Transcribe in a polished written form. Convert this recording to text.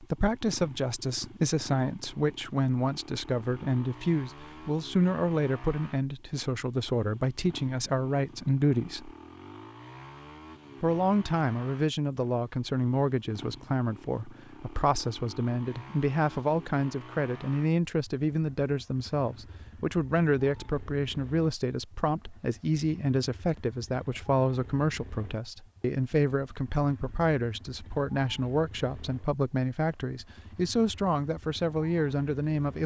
The practice of justice is a science which, when once discovered and diffused, will sooner or later put an end to social disorder by teaching us our rights and duties. For a long time, a revision of the law concerning mortgages was clamored for. A process was demanded in behalf of all kinds of credit and in the interest of even the debtors themselves, which would render the expropriation of real estate as prompt, as easy, and as effective as that which follows a commercial protest. In favor of compelling proprietors to support national workshops and public manufactories is so strong that for several years, under the name of